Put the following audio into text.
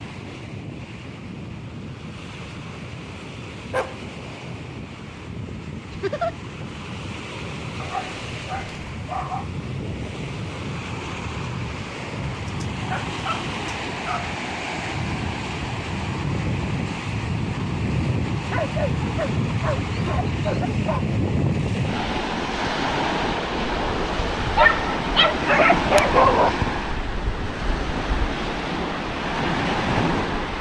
(no speech)